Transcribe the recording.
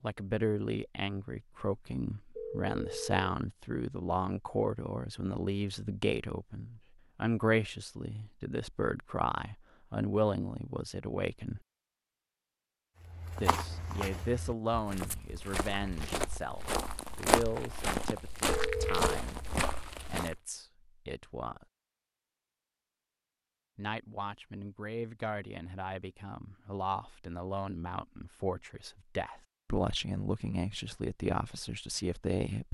Like a bitterly angry croaking ran the sound through the long corridors when the leaves of the gate opened. Ungraciously did this bird cry, unwillingly was it awakened. This, yea, this alone is revenge itself, the wills and antipathies of time, and it was. Night watchman and grave guardian had I become, aloft in the lone mountain fortress of death, watching and looking anxiously at the officers to see if they